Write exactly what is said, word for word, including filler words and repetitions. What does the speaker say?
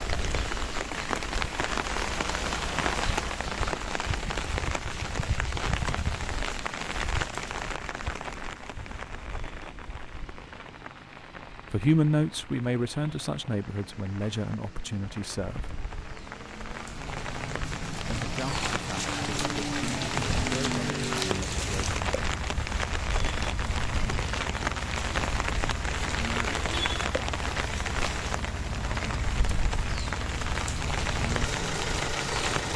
For human notes, we may return to such neighbourhoods when leisure and opportunity serve.